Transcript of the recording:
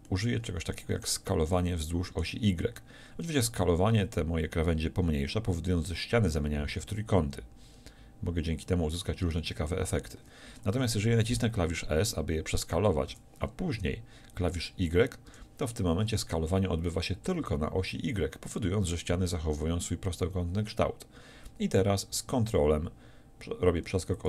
użyję czegoś takiego jak skalowanie wzdłuż osi Y. Oczywiście skalowanie te moje krawędzie pomniejsza, powodując, że ściany zamieniają się w trójkąty. Mogę dzięki temu uzyskać różne ciekawe efekty. Natomiast jeżeli nacisnę klawisz S, aby je przeskalować, a później klawisz Y, to w tym momencie skalowanie odbywa się tylko na osi Y, powodując, że ściany zachowują swój prostokątny kształt. I teraz z Ctrl-em robię przeskok